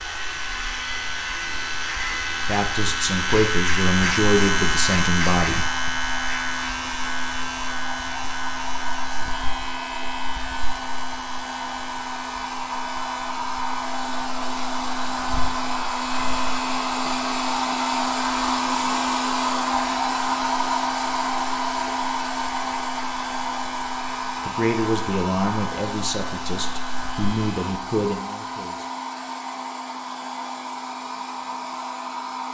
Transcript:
Baptists and Quakers were a majority of the dissenting body. The greater was the alarm of every separatist who knew that he could, in no case,